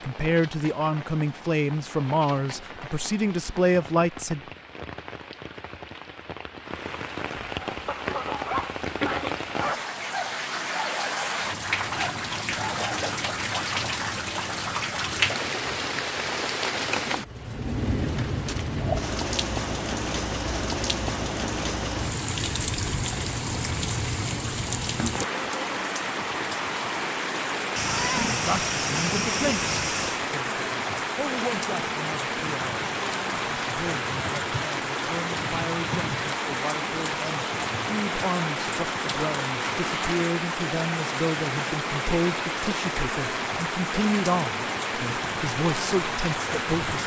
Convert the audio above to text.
Compared to the oncoming flames from Mars, the preceding display of lights had... disappeared into them as though they had been composed of tissue paper and continued on, his voice so tense that both his